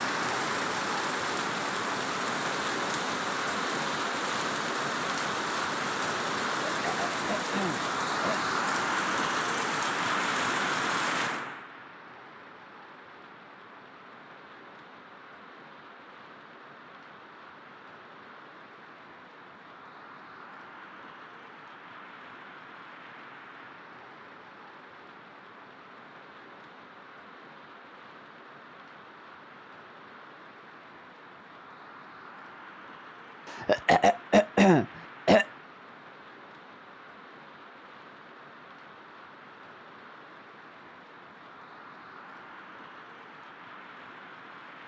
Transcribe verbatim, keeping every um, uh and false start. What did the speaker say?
(no speech)